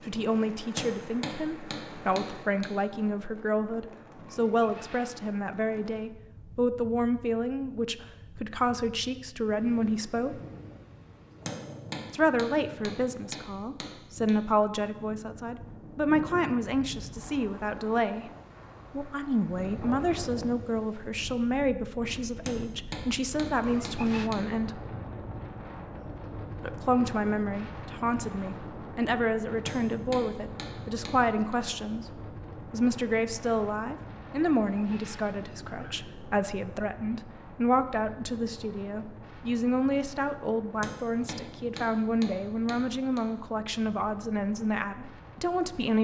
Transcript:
Should he only teach her to think of him? Not with the frank liking of her girlhood, so well expressed to him that very day, but with the warm feeling which could cause her cheeks to redden when he spoke? "It's rather late for a business call," said an apologetic voice outside, "but my client was anxious to see you without delay." "Well, anyway, Mother says no girl of hers shall marry before she's of age, and she says that means 21, and..." It clung to my memory, it haunted me, and ever as it returned it bore with it the disquieting questions. Was Mr. Graves still alive? In the morning he discarded his crutch, as he had threatened, and walked out into the studio, using only a stout old blackthorn stick he had found one day when rummaging among a collection of odds and ends in the attic. "I don't want to be any